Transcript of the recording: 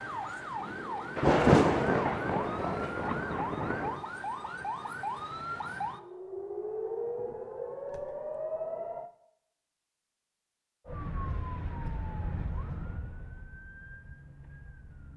(no speech)